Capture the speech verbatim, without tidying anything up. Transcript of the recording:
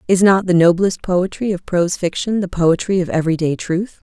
Is not the noblest poetry of prose fiction the poetry of everyday truth?